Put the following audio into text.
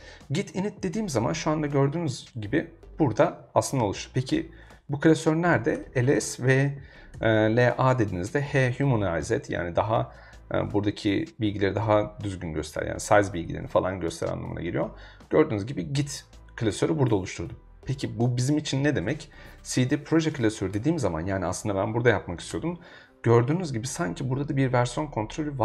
Git init dediğim zaman şu anda gördüğünüz gibi burada aslında oluştu. Peki bu klasör nerede? ls ve la dediğinizde humanize yani daha buradaki bilgileri daha düzgün göster, yani size bilgilerini falan göster anlamına geliyor. Gördüğünüz gibi git klasörü burada oluşturdum. Peki bu bizim için ne demek? cd proje klasörü dediğim zaman, yani aslında ben burada yapmak istiyordum. Gördüğünüz gibi sanki burada da bir versiyon kontrolü var.